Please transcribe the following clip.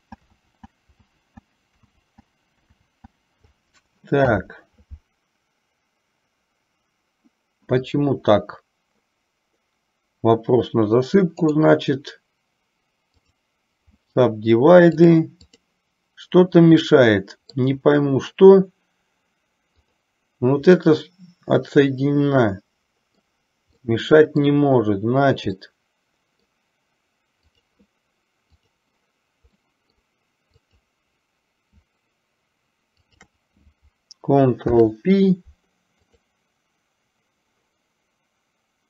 Так. Почему так? Вопрос на засыпку, значит. Subdivide. Что-то мешает. Не пойму что. Вот это отсоединено. Мешать не может. Значит. Ctrl-P.